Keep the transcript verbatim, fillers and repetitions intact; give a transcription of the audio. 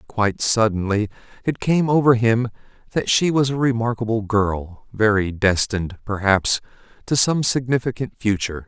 Quite suddenly, it came over him that she was a remarkable girl, very destined, perhaps, to some significant future.